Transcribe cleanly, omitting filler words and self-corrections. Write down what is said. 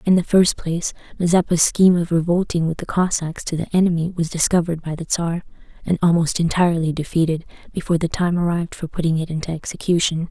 In the first place, Mazeppa's scheme of revolting with the Cossacks to the enemy was discovered by the Tsar, and almost entirely defeated before the time arrived for putting it into execution.